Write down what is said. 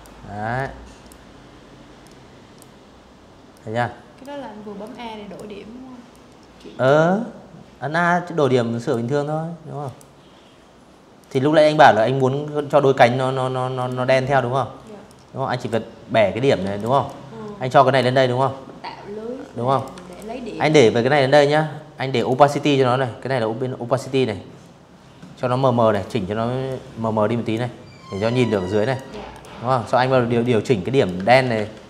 Đấy. Thấy chưa? Cái đó là anh vừa bấm A để đổi điểm đúng không? Ấn A đổi điểm sửa bình thường thôi, đúng không? Thì lúc nãy anh bảo là anh muốn cho đôi cánh nó đen theo đúng không? Dạ. Đúng không? Anh chỉ cần bẻ cái điểm này đúng không? Anh cho cái này lên đây đúng không? Tạo lưới. Đúng không? Để lấy điểm. Anh để về cái này lên đây nhá. Anh để opacity cho nó này, cái này là bên opacity này. Cho nó mờ này, chỉnh cho nó mờ đi một tí này để cho nhìn được ở dưới này. Dạ. Đúng không? Sau anh vào điều chỉnh cái điểm đen này